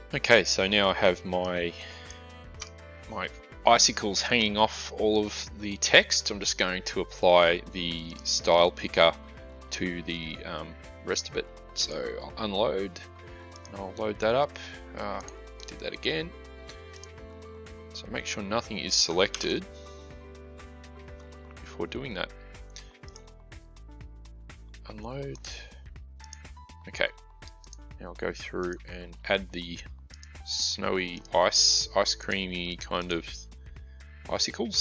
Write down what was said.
Okay, so now I have my icicles hanging off all of the text. I'm just going to apply the style picker to the rest of it. So I'll unload and I'll load that up. Did that again. So make sure nothing is selected before doing that. Unload. Okay, now I'll go through and add the snowy ice creamy kind of icicles.